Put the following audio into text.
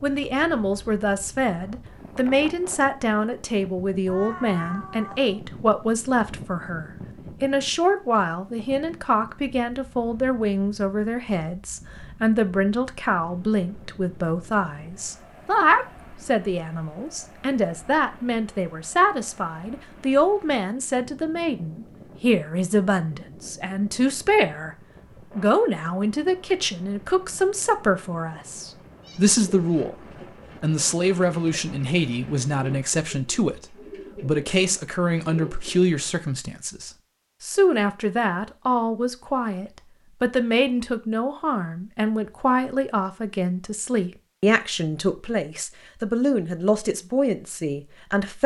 When the animals were thus fed, the maiden sat down at table with the old man and ate what was left for her. In a short while the hen and cock began to fold their wings over their heads, and the brindled cow blinked with both eyes. "Bark," said the animals, and as that meant they were satisfied, the old man said to the maiden, "Here is abundance, and to spare. Go now into the kitchen and cook some supper for us." This is the rule, and the slave revolution in Haiti was not an exception to it, but a case occurring under peculiar circumstances. Soon after that all was quiet, but the maiden took no harm and went quietly off again to sleep. The action took place. The balloon had lost its buoyancy and